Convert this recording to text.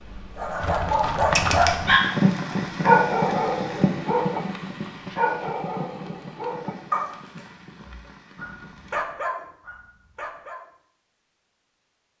(no speech)